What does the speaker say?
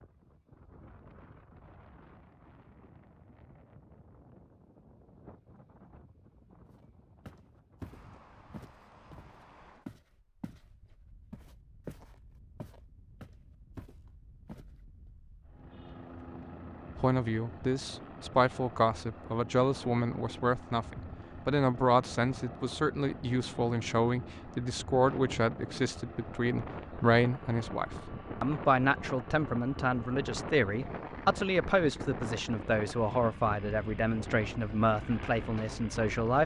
Point of view, this spiteful gossip of a jealous woman was worth nothing, but in a broad sense it was certainly useful in showing the discord which had existed between Rain and his wife. By natural temperament and religious theory, utterly opposed to the position of those who are horrified at every demonstration of mirth and playfulness in social life,